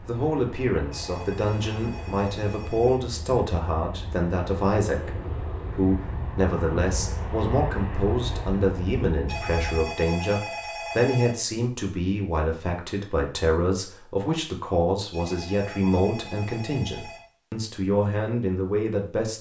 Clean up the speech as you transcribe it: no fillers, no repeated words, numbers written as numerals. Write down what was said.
The whole appearance of the dungeon might have appalled a stouter heart than that of Isaac, who, nevertheless, was more composed under the imminent pressure of danger than he had seemed to be while affected by terrors of which the cause was as yet remote and contingent. To your hand in the way that best